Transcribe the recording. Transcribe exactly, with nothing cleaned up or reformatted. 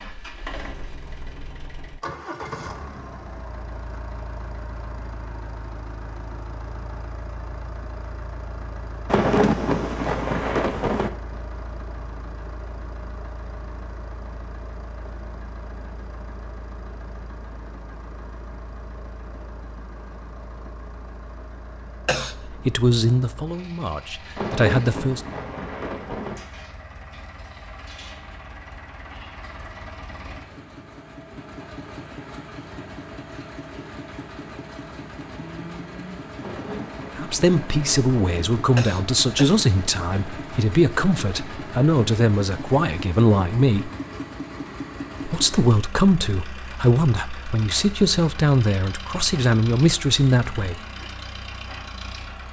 It was in the following March that I had the first... Perhaps them peaceable ways would come down to such as us in time. It'd be a comfort, I know, to them as are quiet given like me. What's the world come to, I wonder, when you sit yourself down there and cross-examine your mistress in that way?